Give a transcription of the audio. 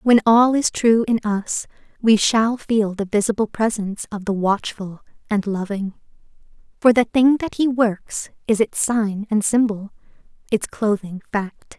When all is true in us, we shall feel the visible presence of the watchful and loving. For the thing that he works is its sign and symbol, its clothing fact.